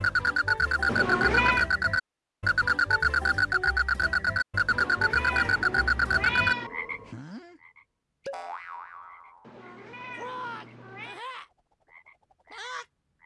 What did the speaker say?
(no speech)